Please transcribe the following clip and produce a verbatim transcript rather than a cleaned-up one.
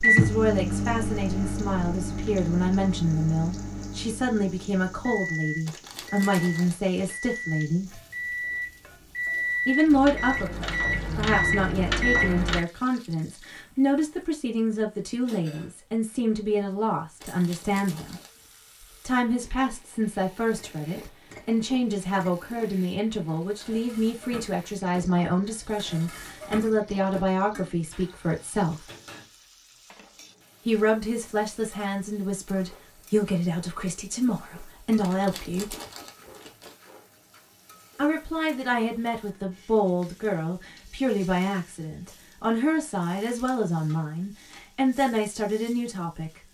Missus Roylake's fascinating smile disappeared when I mentioned the mill. She suddenly became a cold lady. I might even say a stiff lady. Even Lord Uppercliff, perhaps not yet taken into their confidence, noticed the proceedings of the two ladies, and seemed to be at a loss to understand them. Time has passed since I first read it, and changes have occurred in the interval which leave me free to exercise my own discretion and to let the autobiography speak for itself. He rubbed his fleshless hands and whispered, "You'll get it out of Christie tomorrow, and I'll help you." I replied that I had met with the bold girl purely by accident, on her side as well as on mine, and then I started a new topic.